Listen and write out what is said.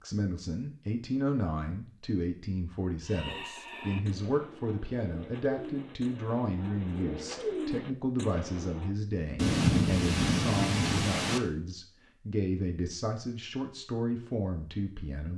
Max Mendelssohn, 1809 to 1847. In his work for the piano adapted to drawing room use, technical devices of his day, and in songs without words, gave a decisive short story form to piano